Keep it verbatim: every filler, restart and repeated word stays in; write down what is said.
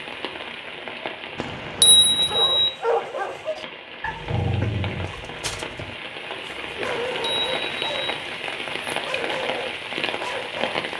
(no speech)